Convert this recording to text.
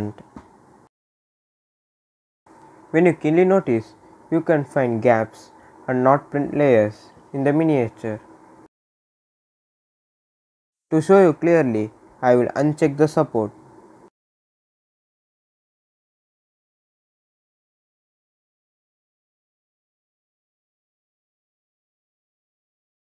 When you keenly notice, you can find gaps and not print layers in the miniature. To show you clearly, I will uncheck the support.